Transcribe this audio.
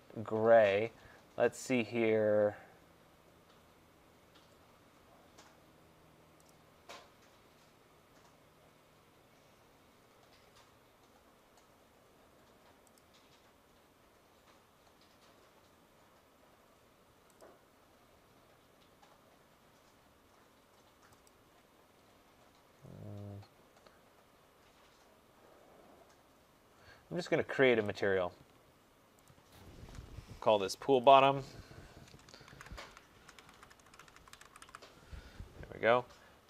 gray. Let's see here. I'm just going to create a material. Call this pool bottom. There we go.